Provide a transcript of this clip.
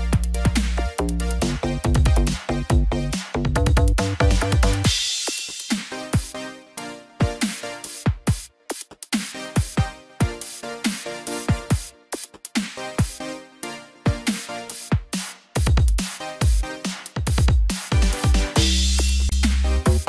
(no speech)